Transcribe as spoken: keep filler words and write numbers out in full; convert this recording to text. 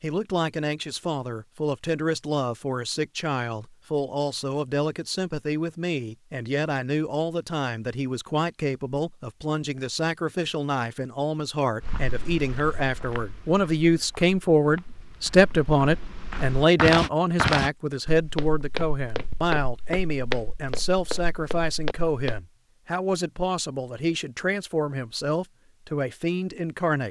He looked like an anxious father, full of tenderest love for his sick child, full also of delicate sympathy with me, and yet I knew all the time that he was quite capable of plunging the sacrificial knife in Alma's heart and of eating her afterward. One of the youths came forward, stepped upon it, and lay down on his back with his head toward the Kohen. Mild, amiable, and self-sacrificing Kohen. How was it possible that he should transform himself to a fiend incarnate?